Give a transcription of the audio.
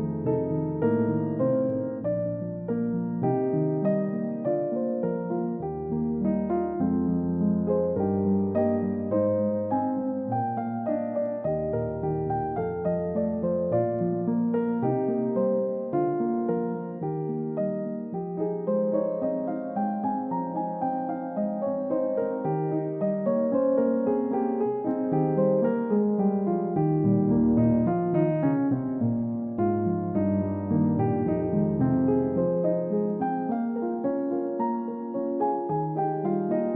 (no speech)